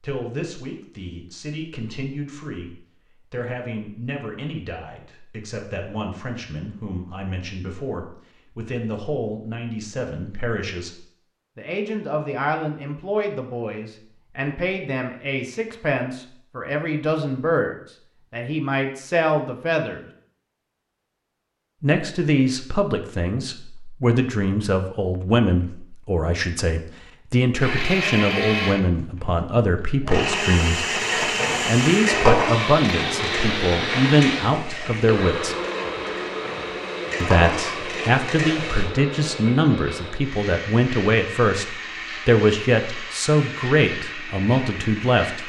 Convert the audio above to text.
Till this week, the city continued free, there having never any died, except that one Frenchman, whom I mentioned before, within the whole 97 parishes. The agent of the island employed the boys, and paid them a 6d for every dozen birds, that he might sell the feathers. Next to these public things were the dreams of old women, or I should say, the interpretation of old women upon other people's dreams, and these put abundance of people even out of their wits. That after the prodigious numbers of people that went away at first, there was yet so great a multitude left,